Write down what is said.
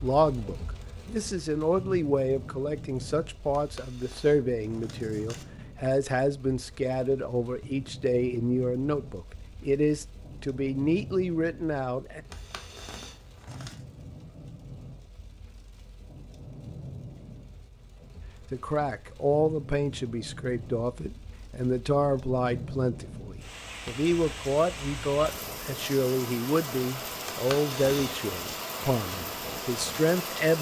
Logbook. This is an orderly way of collecting such parts of the surveying material as has been scattered over each day in your notebook. It is to be neatly written out to crack. All the paint should be scraped off it and the tar applied plentifully. If he were caught, he thought, as surely he would be, oh, very surely, pardon. His strength ebbed